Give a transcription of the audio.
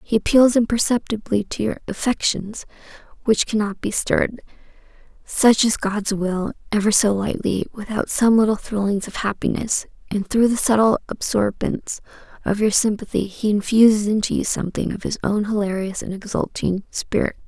He appeals imperceptibly to your affections, which cannot be stirred. Such is God's will, ever so lightly, without some little thrillings of happiness, and through the subtle absorbance of your sympathy, he infuses into you something of his own hilarious and exulting spirit.